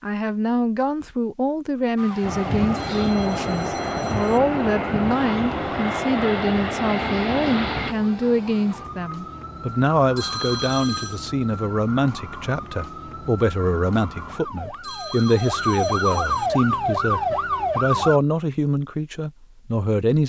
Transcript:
I have now gone through all the remedies against the emotions, or all that the mind, considered in itself alone, can do against them. But now I was to go down into the scene of a romantic chapter, or better a romantic footnote, in the history of the world. It seemed deserted, and I saw not a human creature, nor heard any